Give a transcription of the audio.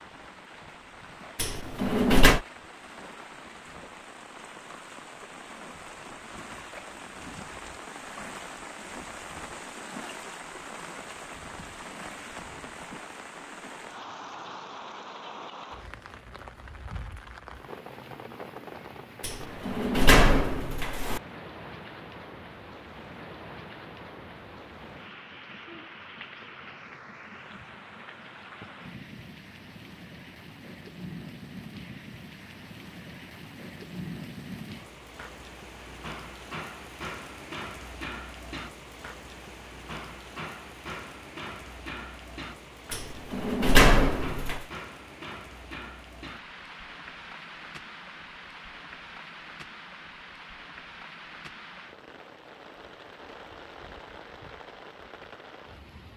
(no speech)